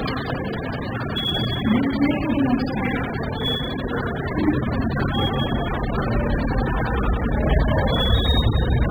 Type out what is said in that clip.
(no speech)